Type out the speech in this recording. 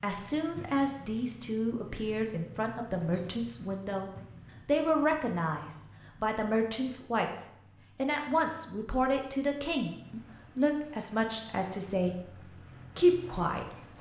As soon as these two appeared in front of the merchant's window, they were recognised by the merchant's wife, and at once reported to the king, looked as much as to say, "Keep quiet!